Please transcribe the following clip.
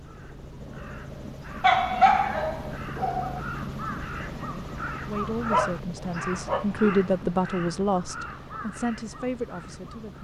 Weighed all the circumstances, concluded that the battle was lost, and sent his favourite officer to the